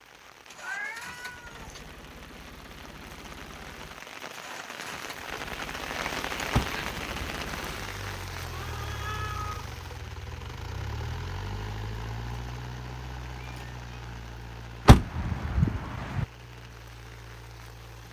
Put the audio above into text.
(no speech)